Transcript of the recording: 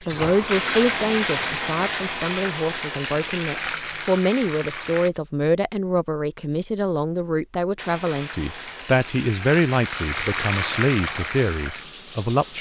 The road was full of dangers aside from stumbling horses and broken necks, for many were the stories of murder and robbery committed along the route they were travelling. That he is very likely to become a slave to theories of luxury